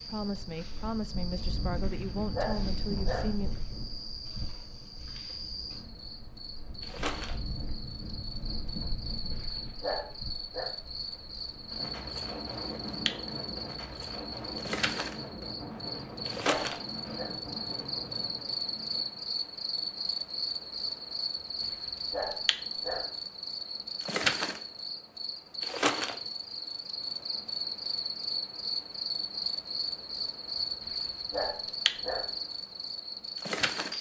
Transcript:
Promise me, Mr. Spargo, that you won't tell him until you've seen me.